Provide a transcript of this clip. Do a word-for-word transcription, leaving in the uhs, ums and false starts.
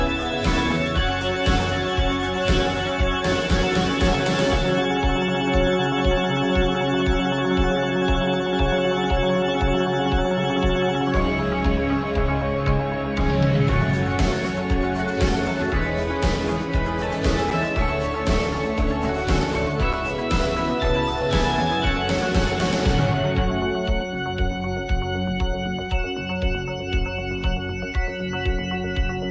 (no speech)